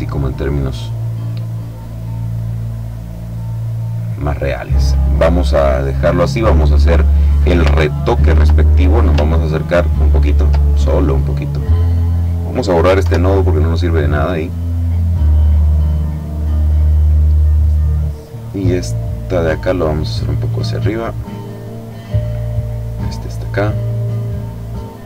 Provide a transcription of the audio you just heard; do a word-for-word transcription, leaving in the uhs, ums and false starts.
y como en términos más reales. Vamos a dejarlo así, vamos a hacer el retoque respectivo, nos vamos a acercar un poquito, solo un poquito. Vamos a borrar este nodo porque no nos sirve de nada ahí. Y esta de acá lo vamos a hacer un poco hacia arriba. Este está acá.